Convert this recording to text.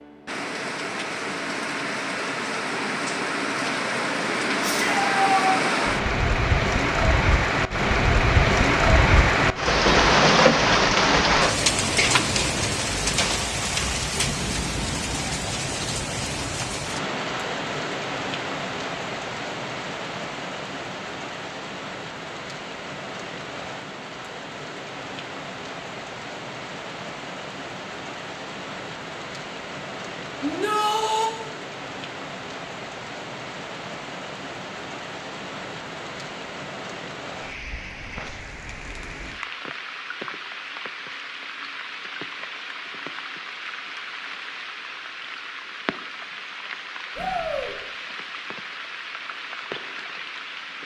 (no speech)